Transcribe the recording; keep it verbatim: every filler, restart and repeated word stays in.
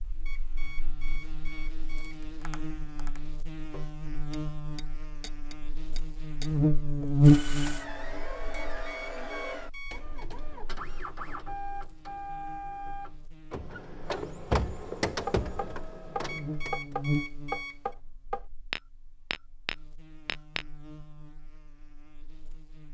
(no speech)